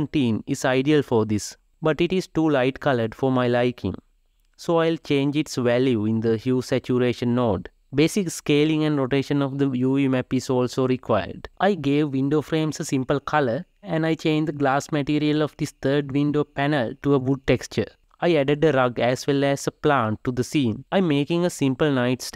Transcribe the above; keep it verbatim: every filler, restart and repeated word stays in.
seventeen is ideal for this, but it is too light colored for my liking. So I'll change its value in the hue saturation node. Basic scaling and rotation of the U V map is also required. I gave window frames a simple color and I changed the glass material of this third window panel to a wood texture. I added a rug as well as a plant to the scene. I'm making a simple nightstand